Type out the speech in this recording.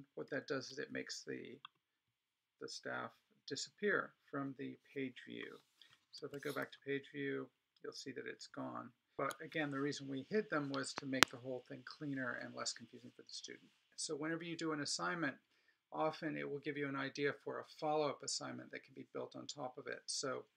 what that does is it makes the staff disappear from the page view. So if I go back to page view, you'll see that it's gone. But again, the reason we hid them was to make the whole thing cleaner and less confusing for the student. So whenever you do an assignment, often it will give you an idea for a follow-up assignment that can be built on top of it. So